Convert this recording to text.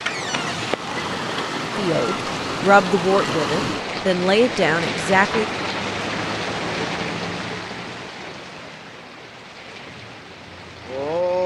Rub the wart with it, then lay it down exactly.